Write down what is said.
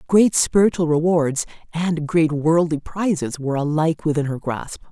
Great spiritual rewards and great worldly prizes were alike within her grasp.